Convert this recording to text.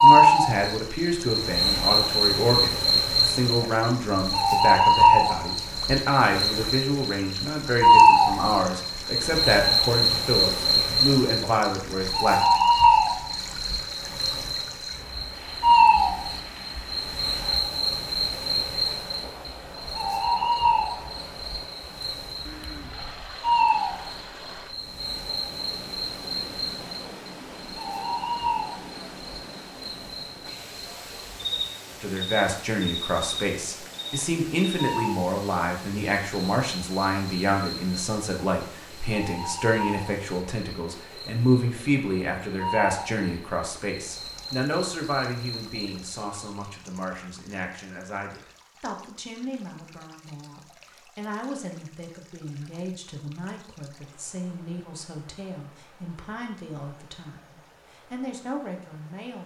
The Martians had what appears to have been an auditory organ, a single round drum at the back of the head body, and eyes with a visual range not very different from ours, except that, according to Phillips, blue and violet were as black. To their vast journey across space, it seemed infinitely more alive than the actual Martians lying beyond it in the sunset light, panting, stirring ineffectual tentacles, and moving feebly after their vast journey across space. Now, no surviving human being saw so much of the Martians in action as I did. Thought the chimney might have burned out, and I was in the thick of being engaged to the night clerk at the St. Needles Hotel in Pineville at the time. And there's no regular mail